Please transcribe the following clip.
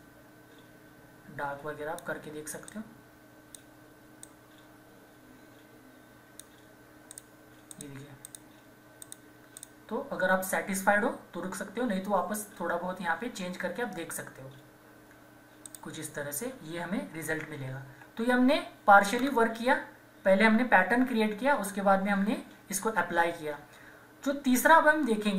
Dark वगैरह आप करके देख सकते हो। ये देखिए, तो अगर आप सेटिस्फाइड हो तो रुक सकते हो, नहीं तो वापस थोड़ा बहुत यहाँ पे चेंज करके आप देख सकते हो। कुछ इस तरह से ये हमें रिजल्ट मिलेगा। तो ये हमने पार्शियली वर्क किया, पहले हमने पैटर्न क्रिएट किया, उसके बाद में हमने इसको अप्लाई किया। जो तीसरा अब हम देखेंगे